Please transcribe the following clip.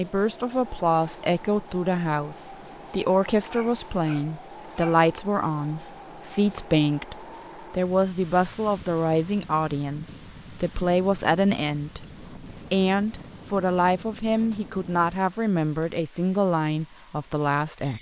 A burst of applause echoed through the house. The orchestra was playing, the lights were on, seats banked, there was the bustle of the rising audience, the play was at an end, and for the life of him he could not have remembered a single line of the last act.